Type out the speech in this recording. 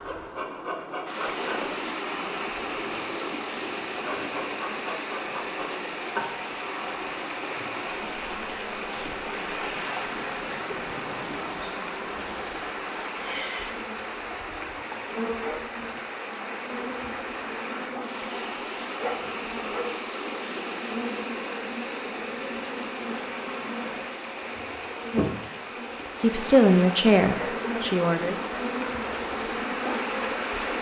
Keep still in your chair, she ordered.